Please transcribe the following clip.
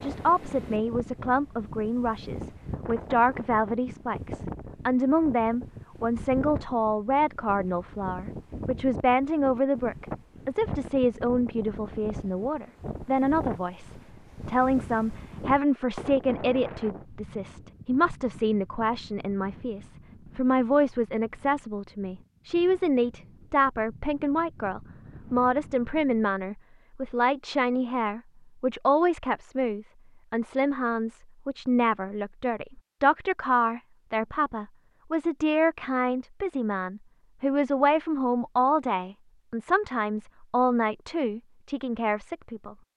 Just opposite me was a clump of green rushes, with dark velvety spikes, and among them one single tall red cardinal flower, which was bending over the brook, as if to see its own beautiful face in the water. Then another voice, telling some heaven-forsaken idiot to desist. He must have seen the question in my face, for my voice was inaccessible to me. She was a neat, dapper, pink and white girl, modest and prim in manner, with light shiny hair, which always kept smooth, and slim hands which never looked dirty. Dr. Carr, their papa, was a dear, kind, busy man, who was away from home all day, and sometimes all night too, taking care of sick people.